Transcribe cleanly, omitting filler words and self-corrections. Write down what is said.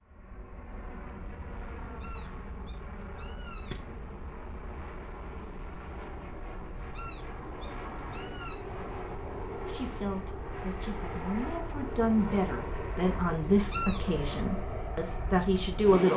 She felt that she had never done better than on this occasion, that he should do a little